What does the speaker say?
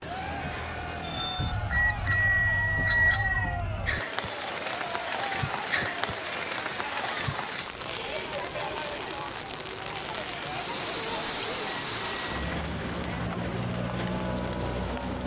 (no speech)